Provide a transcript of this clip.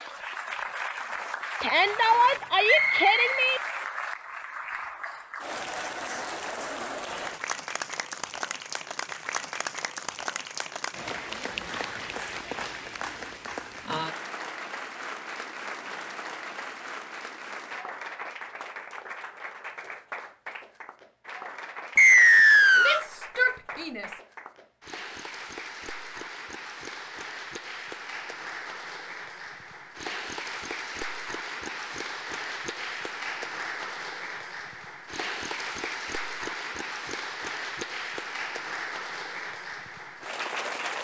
$10? Are you kidding me? Mr. Penis.